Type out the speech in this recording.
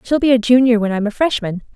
She'll be a junior when I'm a freshman.